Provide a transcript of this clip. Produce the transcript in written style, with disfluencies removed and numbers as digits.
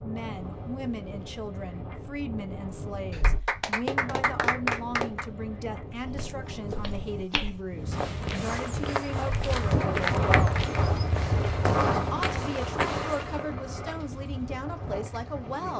men, women, and children, freedmen and slaves, winged by the ardent longing to bring death and destruction on the hated Hebrews, darted to the remote corner of their dwelling. It ought to be a trap door covered with stones leading down a place like a well.